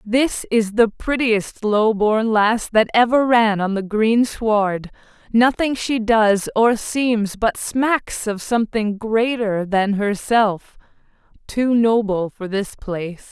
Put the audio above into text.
This is the prettiest low-born lass that ever ran on the green sward. Nothing she does or seems but smacks of something greater than herself, too noble for this place.